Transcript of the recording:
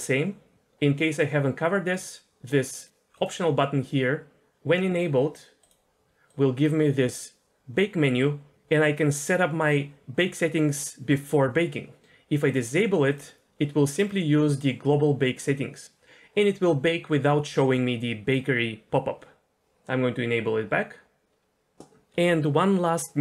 Same. In case I haven't covered this optional button here, when enabled, will give me this bake menu, and I can set up my bake settings before baking. If I disable it, it will simply use the global bake settings, and it will bake without showing me the bakery pop-up. I'm going to enable it back. And one last